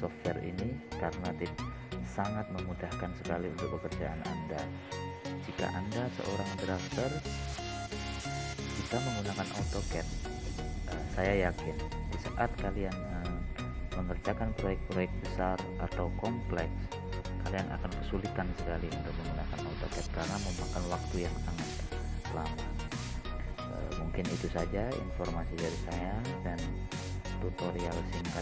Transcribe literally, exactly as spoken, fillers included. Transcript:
software ini karena sangat memudahkan sekali untuk pekerjaan Anda. Jika Anda seorang drafter bisa menggunakan AutoCAD, uh, saya yakin di saat kalian uh, mengerjakan proyek-proyek besar atau kompleks, kalian akan kesulitan sekali untuk menggunakan AutoCAD karena memakan waktu yang sangat lama. E, mungkin itu saja informasi dari saya dan tutorial singkat